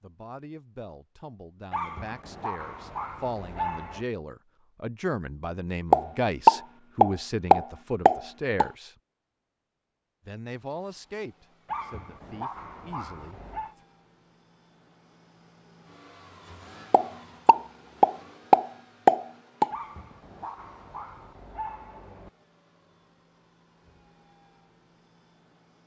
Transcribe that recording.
The body of Bell tumbled down the back stairs, falling on the jailer, a German by the name of Geiss, who was sitting at the foot of the stairs. "Then they've all escaped," said the thief, easily.